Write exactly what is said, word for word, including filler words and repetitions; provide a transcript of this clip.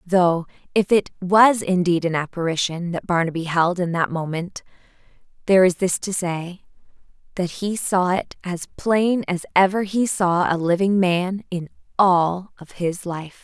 Though, if it was indeed an apparition that Barnaby held in that moment, there is this to say, that he saw it as plain as ever he saw a living man in all of his life.